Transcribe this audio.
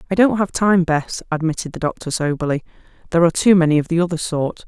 "I don't have time, Bess," admitted the doctor soberly. "There are too many of the other sort.